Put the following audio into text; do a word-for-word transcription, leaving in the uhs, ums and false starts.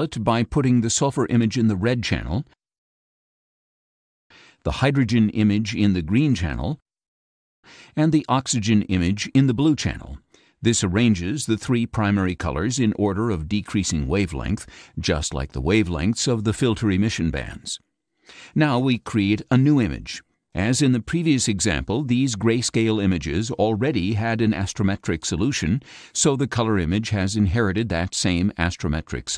by putting the sulfur image in the red channel, the hydrogen image in the green channel, and the oxygen image in the blue channel. This arranges the three primary colors in order of decreasing wavelength, just like the wavelengths of the filter emission bands. Now we create a new image. As in the previous example, these grayscale images already had an astrometric solution, so the color image has inherited that same astrometric solution.